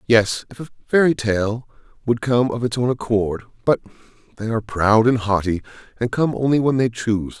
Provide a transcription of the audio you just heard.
Yes, if a fairy tale would come of its own accord, but they are proud and haughty, and come only when they choose.